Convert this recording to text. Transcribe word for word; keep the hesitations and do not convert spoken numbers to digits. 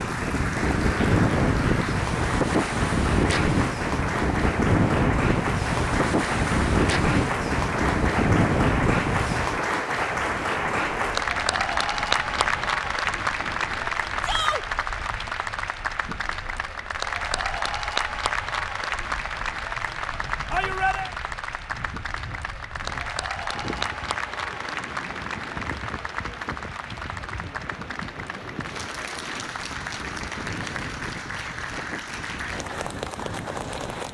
(no speech)